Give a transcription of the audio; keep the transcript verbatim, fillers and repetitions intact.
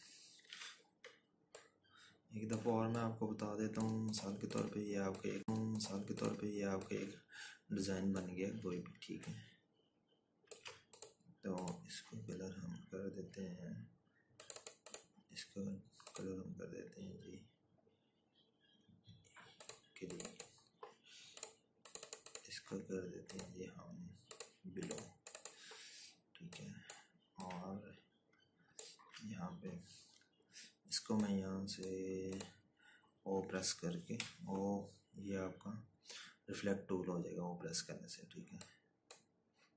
एक दफ़ा और मैं आपको बता देता हूँ। मिसाल के तौर पे ये आपके एक मिसाल के तौर पे ये आपके एक डिज़ाइन बन गया कोई भी, ठीक है। तो इसको कलर हम कर देते हैं, इसका कलर हम कर देते हैं जी ग्रीन, इसका कर देते हैं जी हम ब्लू, ठीक है। और यहाँ पे इसको मैं यहाँ से ओ प्रेस करके ओ ये आपका रिफ्लेक्ट टूल हो जाएगा ओ प्रेस करने से, ठीक है।